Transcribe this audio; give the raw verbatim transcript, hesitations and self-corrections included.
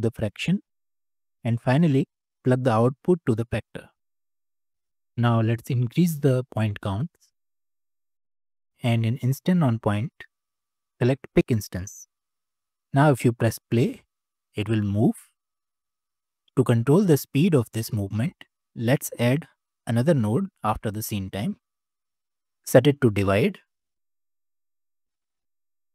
the fraction, and finally plug the output to the factor. Now let's increase the point counts, and in instant on point, select pick instance. Now if you press play, it will move. To control the speed of this movement, let's add another node after the scene time. Set it to divide.